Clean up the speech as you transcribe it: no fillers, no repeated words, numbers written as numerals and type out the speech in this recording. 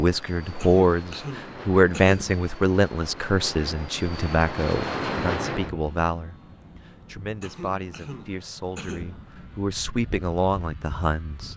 whiskered hordes who were advancing with relentless curses and chewing tobacco with unspeakable valor. Tremendous bodies of fierce soldiery who were sweeping along like the Huns,